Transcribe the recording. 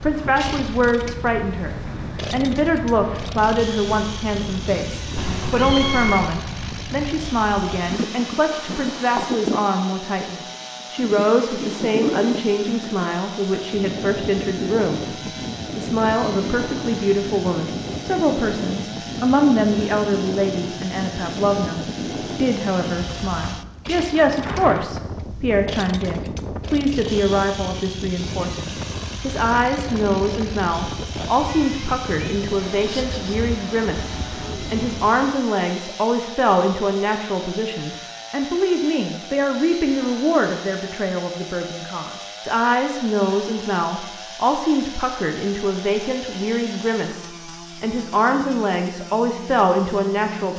Prince Vasíli's words frightened her. An embittered look clouded her once handsome face, but only for a moment. Then she smiled again and clutched Prince Vasíli's arm more tightly. She rose with the same unchanging smile with which she had first entered the room, the smile of a perfectly beautiful woman. Several persons, among them the elderly lady and Anna Pávlovna, did, however, smile. "Yes, yes, of course," Pierre chimed in, pleased at the arrival of this reinforcement. His eyes, nose, and mouth all seemed puckered into a vacant, wearied grimace, and his arms and legs always fell into unnatural positions. "And believe me, they are reaping the reward of their betrayal of the Bourbon cause." His eyes, nose, and mouth all seemed puckered into a vacant, wearied grimace, and his arms and legs always fell into unnatural